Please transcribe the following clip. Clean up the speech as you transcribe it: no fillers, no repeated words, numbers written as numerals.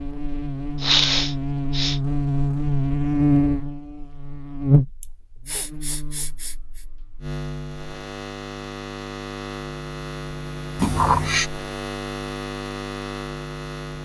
(no speech)